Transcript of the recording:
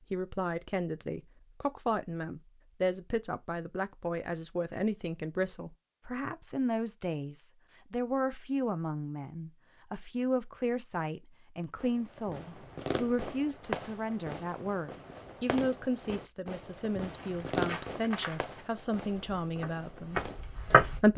he replied candidly. "Cockfightin', ma'am. There's a pit up by the Black Boy as is worth anythink in Bristol." Perhaps in those days there were a few among men, a few of clear sight and clean soul, who refused to surrender that word. Even those conceits that Mr. Symonds feels bound to censure have something charming about them. And